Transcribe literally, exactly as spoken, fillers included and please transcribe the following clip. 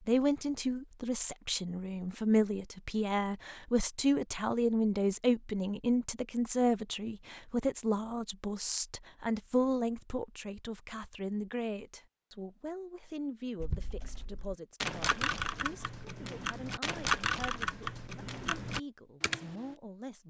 They went into the reception room, familiar to Pierre, with two Italian windows opening into the conservatory, with its large bust and full-length portrait of Catherine the Great. Were well within view of the fixed deposits department, and Mister Fezziwig had an eye compared with which that of an eagle was more or less